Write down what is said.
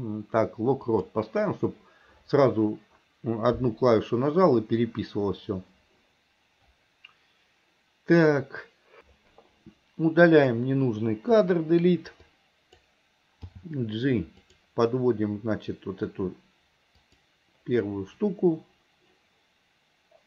Так, лок-рот поставим, чтобы сразу одну клавишу нажал и переписывалось все. Так, удаляем ненужный кадр, delete. G, подводим, значит, вот эту первую штуку.